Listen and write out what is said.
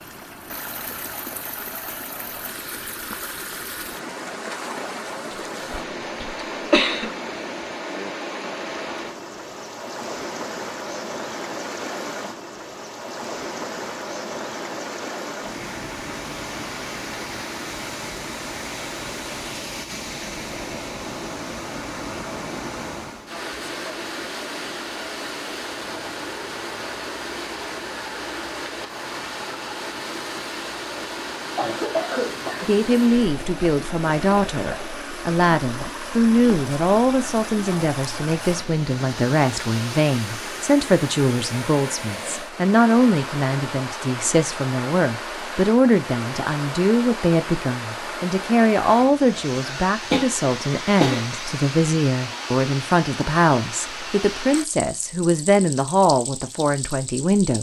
Gave him leave to build for my daughter, Aladdin, who knew that all the Sultan's endeavors to make this window like the rest were in vain, sent for the jewelers and goldsmiths, and not only commanded them to desist from their work, but ordered them to undo what they had begun, and to carry all their jewels back to the Sultan and to the Vizier, who were in front of the palace, with the princess, who was then in the hall with the 24 windows,